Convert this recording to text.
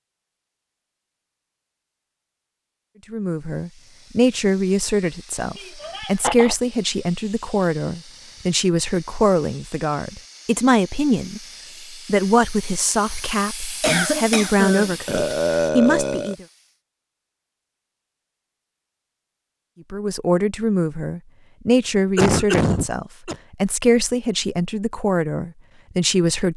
To remove her, nature reasserted itself, and scarcely had she entered the corridor than she was heard quarreling with the guard. It's my opinion that what with his soft cap and his heavy brown overcoat, he must be either. The keeper was ordered to remove her. Nature reasserted itself, and scarcely had she entered the corridor than she was heard